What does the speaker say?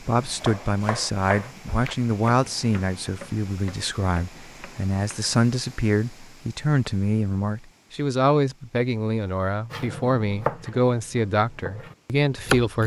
Bob stood by my side, watching the wild scene I'd so feebly described, and as the sun disappeared, he turned to me and remarked, "She was always begging Leonora, before me, to go and see a doctor." I began to feel for